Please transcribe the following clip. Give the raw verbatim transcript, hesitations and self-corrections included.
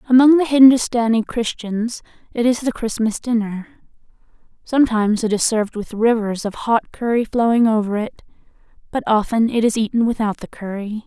Among the Hindustani Christians, it is the Christmas dinner. Sometimes it is served with rivers of hot curry flowing over it, but often it is eaten without the curry.